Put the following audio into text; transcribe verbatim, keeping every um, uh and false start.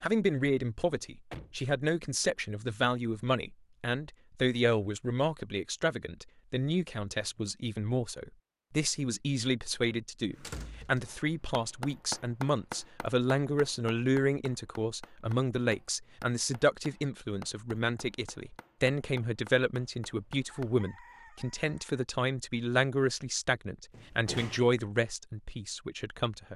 Having been reared in poverty, she had no conception of the value of money, and, though the Earl was remarkably extravagant, the new Countess was even more so. This he was easily persuaded to do, and the three past weeks and months of a languorous and alluring intercourse among the lakes and the seductive influence of romantic Italy. Then came her development into a beautiful woman, content for the time to be languorously stagnant and to enjoy the rest and peace which had come to her.